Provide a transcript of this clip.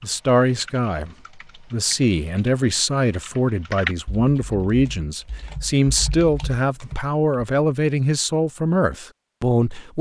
The starry sky, the sea, and every sight afforded by these wonderful regions seems still to have the power of elevating his soul from earth.